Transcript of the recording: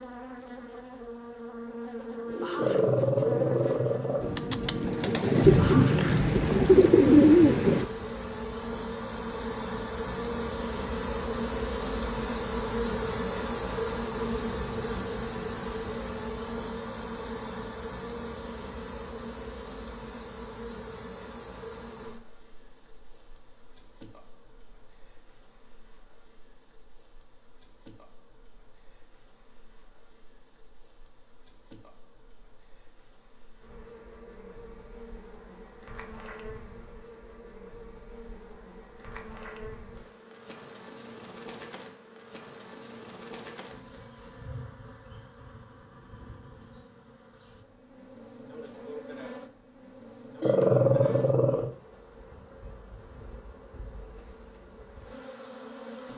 (no speech)